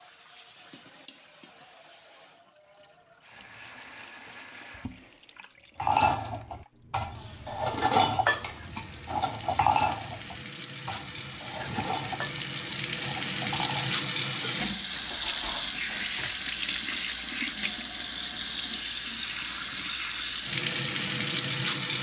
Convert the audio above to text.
(no speech)